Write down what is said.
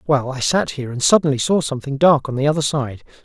Well, I sat here and suddenly saw something dark on the other side,